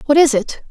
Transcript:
What is it?